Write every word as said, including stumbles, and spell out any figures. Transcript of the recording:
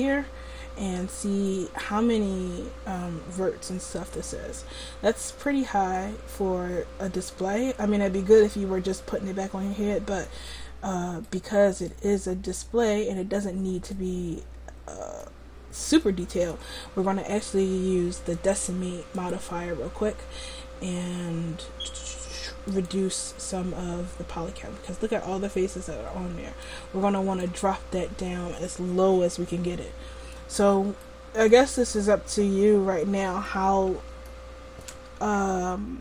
here and see how many um, verts and stuff this is. That's pretty high for a display. I mean, it'd be good if you were just putting it back on your head, but uh, because it is a display and it doesn't need to be uh, super detailed, we're going to actually use the decimate modifier real quick and reduce some of the poly count, because look at all the faces that are on there. We're going to want to drop that down as low as we can get it. So I guess this is up to you right now how um,